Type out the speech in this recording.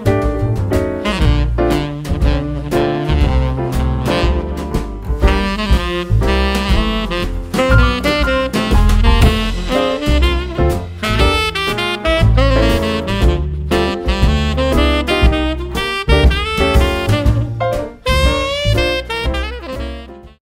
(no speech)